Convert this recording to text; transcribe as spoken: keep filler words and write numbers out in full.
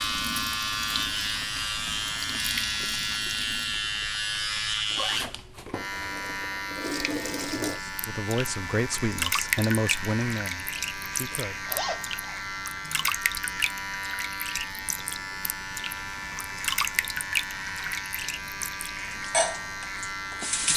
With a voice of great sweetness and a most winning manner, he could.